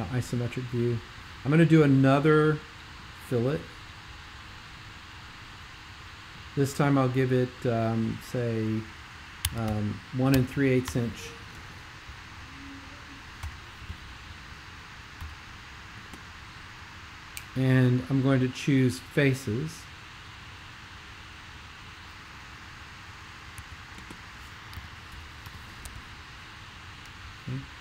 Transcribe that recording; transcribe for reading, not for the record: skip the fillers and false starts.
isometric view. I'm going to do another fillet. This time I'll give it, say, 1 3/8 inch. And I'm going to choose faces.